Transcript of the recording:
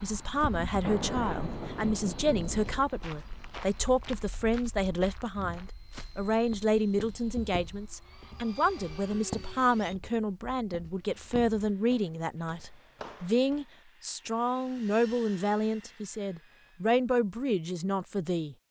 Mrs. Palmer had her child, and Mrs. Jennings her carpet work. They talked of the friends they had left behind, arranged Lady Middleton's engagements, and wondered whether Mr. Palmer and Colonel Brandon would get further than reading that night. "Ving, strong, noble and valiant," he said, "Rainbow Bridge is not for thee."